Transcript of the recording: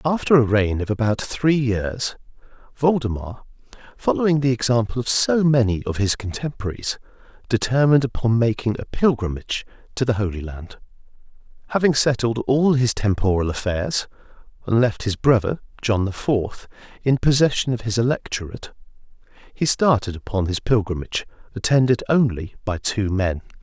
After a reign of about 3 years, Voldemar, following the example of so many of his contemporaries, determined upon making a pilgrimage to the Holy Land. Having settled all his temporal affairs, and left his brother, John IV, in possession of his electorate, he started upon his pilgrimage, attended only by 2 men.